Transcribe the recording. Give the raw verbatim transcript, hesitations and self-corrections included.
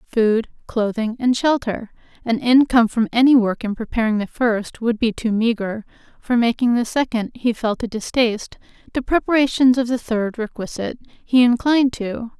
food, clothing, and shelter. An income from any work in preparing the first would be too meager. For making the second he felt a distaste. The preparations of the third requisite he inclined to.